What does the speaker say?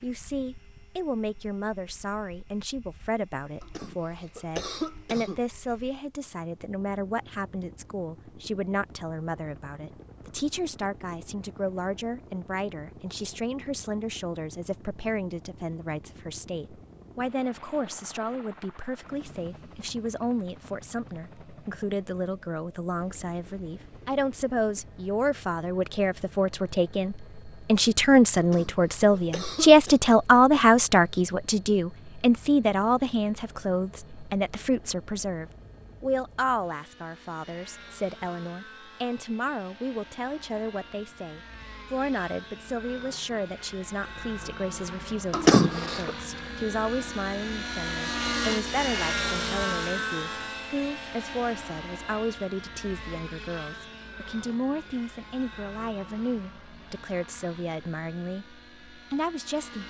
You see, it will make your mother sorry, and she will fret about it, Flora had said, and at this Sylvia had decided that no matter what happened at school, she would not tell her mother about it. The teacher's dark eyes seemed to grow larger and brighter, and she strained her slender shoulders as if preparing to defend the rights of her state. Why then, of course, Estralla would be perfectly safe if she was only at Fort Sumter, concluded the little girl with a long sigh of relief. I don't suppose your father would care if the forts were taken. And she turned suddenly toward Sylvia. She has to tell all the house darkies what to do, and see that all the hands have clothes and that the fruits are preserved. We'll all ask our fathers, said Eleanor, and tomorrow we will tell each other what they say. Flora nodded, but Sylvia was sure that she was not pleased at Grace's refusal to leave in the first. She was always smiling and friendly, and was better liked than Eleanor Matthews, who, as Flora said, was always ready to tease the younger girls. "You can do more things than any girl I ever knew," declared Sylvia admiringly. "And I was just thinking